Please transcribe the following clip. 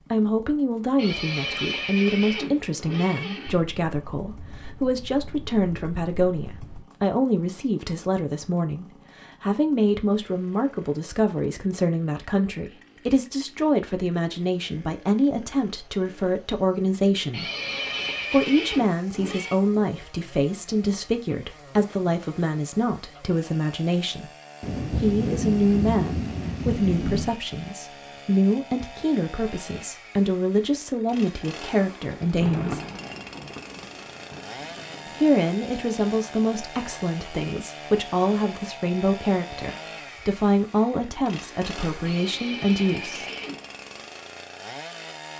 "I am hoping you will dine with me next week and meet a most interesting man, George Gathercole, who has just returned from Patagonia. I only received his letter this morning. Having made most remarkable discoveries concerning that country, it is destroyed for the imagination by any attempt to refer it to organization. For each man sees his own life defaced and disfigured, as the life of man is not to his imagination. He is a new man, with new perceptions, new and keener purposes, and a religious solemnity of character and aims. Herein it resembles the most excellent things, which all have this rainbow character, defying all attempts at appropriation and use.